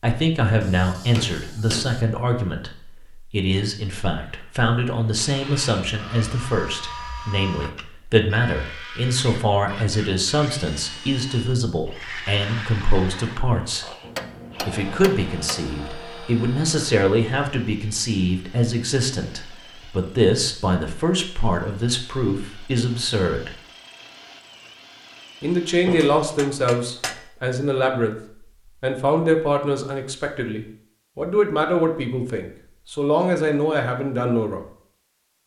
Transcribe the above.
I think I have now answered the second argument. It is, in fact, founded on the same assumption as the first, namely, that matter, insofar as it is substance, is divisible and composed of parts. If it could be conceived, it would necessarily have to be conceived as existent, but this, by the first part of this proof, is absurd. In the chain they lost themselves, as in a labyrinth, and found their partners unexpectedly. What do it matter what people think, so long as I know I haven't done no wrong?